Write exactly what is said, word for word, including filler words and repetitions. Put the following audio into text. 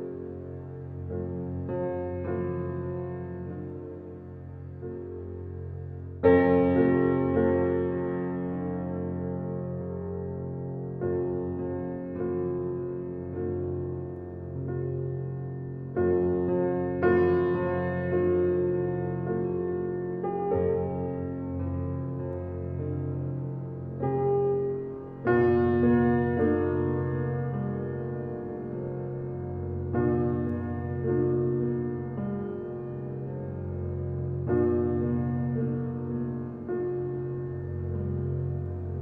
(no speech)